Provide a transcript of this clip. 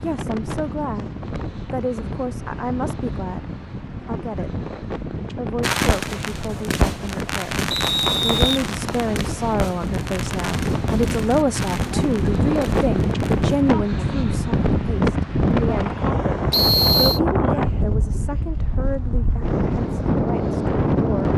Yes, I'm so glad. That is, of course, I must be glad. I'll get it. Her voice broke as she pulled herself in her chair. There was only despair and sorrow on her face now. And it's a Lowestoft, too, the real thing, the genuine, true soft paste. In the end, conquered. Though even yet, there was a second hurriedly apprehensive glance toward the door.